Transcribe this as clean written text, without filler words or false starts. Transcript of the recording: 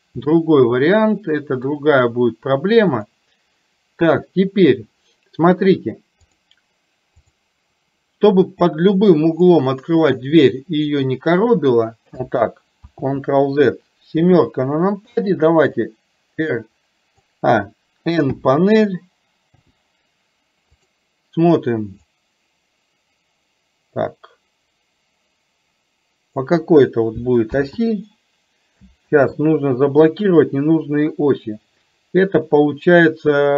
другой вариант, это другая будет проблема. Так, теперь, смотрите. Чтобы под любым углом открывать дверь и ее не коробило, вот так, Ctrl-Z, семерка на нампаде, давайте N-панель, смотрим, так, по какой-то вот будет оси, сейчас нужно заблокировать ненужные оси, это получается